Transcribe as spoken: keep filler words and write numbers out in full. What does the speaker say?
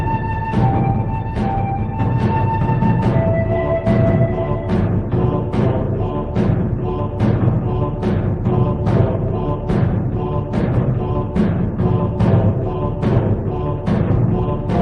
(no speech)